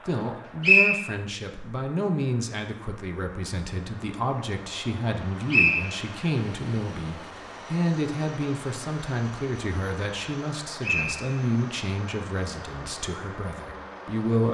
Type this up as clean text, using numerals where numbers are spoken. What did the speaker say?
Still, their friendship by no means adequately represented the object she had in view when she came to Milby, and it had been for some time clear to her that she must suggest a new change of residence to her brother. You will